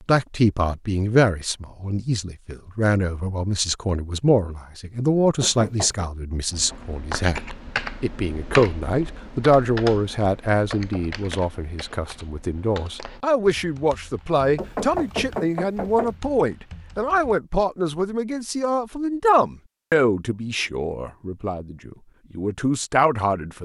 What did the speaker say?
black teapot, being very small and easily filled, ran over while Mrs. Corney was moralizing, and the water slightly scalded Mrs. Corney's hat. It being a cold night, the Dodger wore his hat, as indeed was often his custom within doors. I wish you'd watched the play. Tommy Chitling hadn't won a point, and I went partners with him against the Artful and Dumb. "No, to be sure," replied the Jew. "You were too stout-hearted for